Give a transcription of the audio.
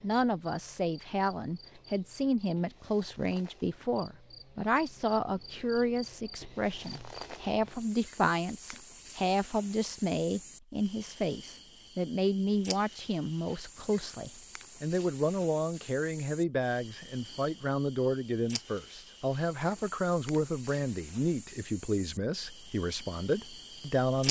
None of us, save Hallen, had seen him at close range before, but I saw a curious expression, half of defiance, half of dismay, in his face that made me watch him most closely. And they would run along carrying heavy bags and fight round the door to get in first. "I'll have half a crown's worth of brandy, neat, if you please, miss," he responded. "Down on